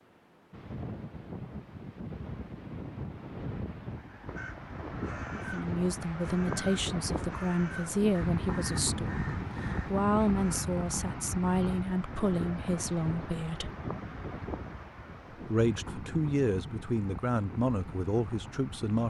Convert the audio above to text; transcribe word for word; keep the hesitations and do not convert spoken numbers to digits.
Often amused them with imitations of the Grand Vizier when he was a stork, while Mansour sat smiling and pulling his long beard. Raged for two years between the Grand Monarch with all his troops and